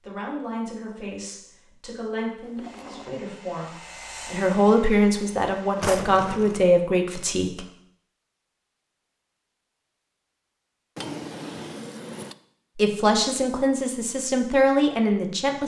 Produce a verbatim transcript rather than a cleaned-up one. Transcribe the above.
The round lines of her face took a lengthened, straighter form, and her whole appearance was that of one who had gone through a day of great fatigue. It flushes and cleanses the system thoroughly, and in the gentlest